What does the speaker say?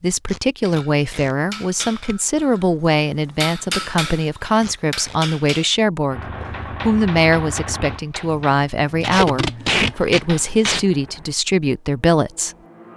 This particular wayfarer was some considerable way in advance of a company of conscripts on the way to Cherbourg, whom the mayor was expecting to arrive every hour, for it was his duty to distribute their billets.